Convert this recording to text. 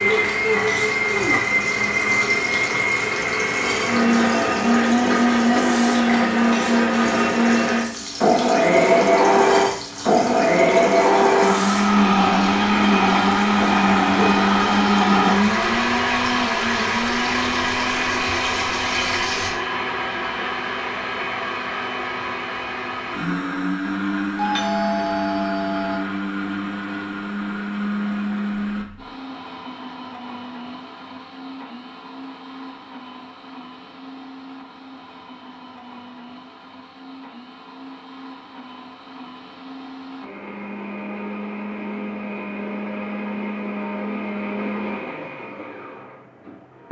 (no speech)